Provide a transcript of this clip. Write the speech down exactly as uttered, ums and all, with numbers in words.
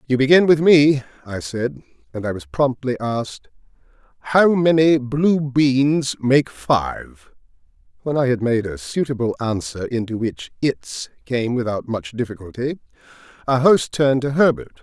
"You begin with me," I said, and I was promptly asked, "How many blue beans make five?" When I had made a suitable answer into which its came without much difficulty, our host turned to Herbert,